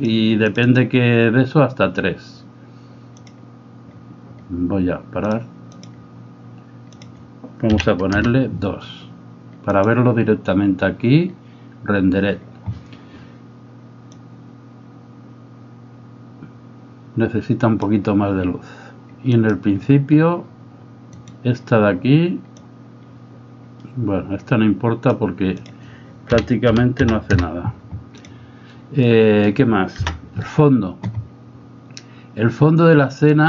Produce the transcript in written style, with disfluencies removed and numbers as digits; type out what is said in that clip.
Y depende que de eso hasta 3. Voy a parar. Vamos a ponerle 2. Para verlo directamente aquí, rendered. Necesita un poquito más de luz. Y en el principio, esta de aquí, bueno, esta no importa porque prácticamente no hace nada. ¿Qué más? El fondo. El fondo de la escena